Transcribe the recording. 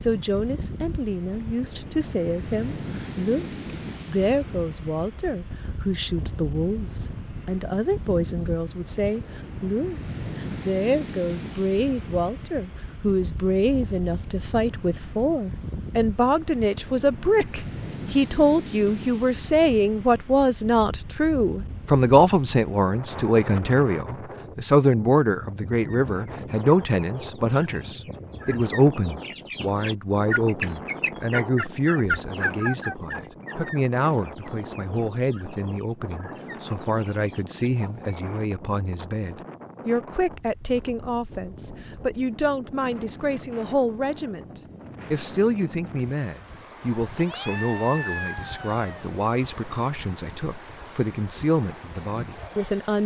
So Jonas and Lena used to say of him, "Look, there goes Walter, who shoots the wolves." And other boys and girls would say, "Look, there goes brave Walter, who is brave enough to fight with 4." And Bogdanitch was a brick. He told you were saying what was not true. From the Gulf of St. Lawrence to Lake Ontario, the southern border of the great river had no tenants but hunters. It was open, wide, wide open, and I grew furious as I gazed upon it. It took me an hour to place my whole head within the opening, so far that I could see him as he lay upon his bed. You're quick at taking offense, but you don't mind disgracing the whole regiment. If still you think me mad, you will think so no longer when I describe the wise precautions I took for the concealment of the body. With an